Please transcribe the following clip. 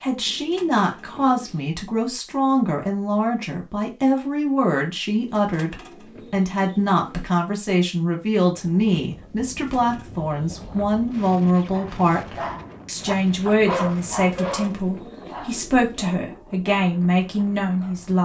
Had she not caused me to grow stronger and larger by every word she uttered? And had not the conversation revealed to me Mr. Blackthorn's one vulnerable part? Strange words in this sacred temple! He spoke to her, again making known his love.